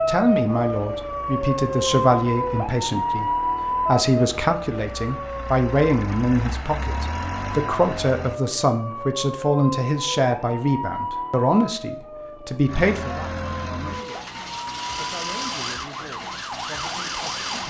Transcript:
"Tell me, my lord," repeated the Chevalier impatiently, as he was calculating, by weighing them in his pocket, the quota of the sum which had fallen to his share by rebound. "Your honesty, to be paid for that, I can immediately, but I owe you a reward for having